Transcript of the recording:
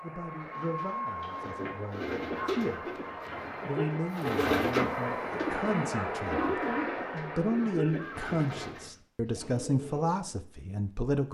The body revives, as it were, here. The remains are concentrated, but only unconscious. We're discussing philosophy and political